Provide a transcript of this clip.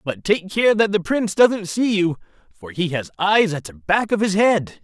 But take care that the prince doesn't see you, for he has eyes at the back of his head.